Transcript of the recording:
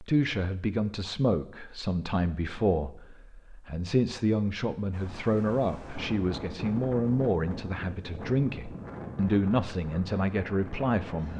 Dusha had begun to smoke some time before, and since the young shopman had thrown her up, she was getting more and more into the habit of drinking, and do nothing until I get a reply from her.